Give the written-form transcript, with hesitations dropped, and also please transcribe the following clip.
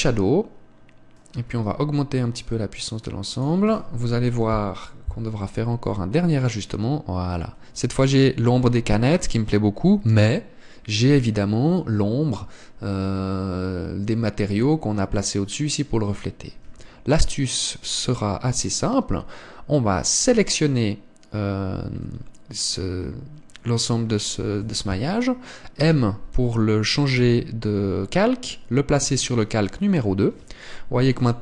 shadow. Et puis on va augmenter un petit peu la puissance de l'ensemble. Vous allez voir qu'on devra faire encore un dernier ajustement. Voilà. Cette fois j'ai l'ombre des canettes qui me plaît beaucoup, mais j'ai évidemment l'ombre des matériaux qu'on a placés au-dessus ici pour le refléter. L'astuce sera assez simple. On va sélectionner l'ensemble de ce maillage, M pour le changer de calque, le placer sur le calque numéro 2. Vous voyez que maintenant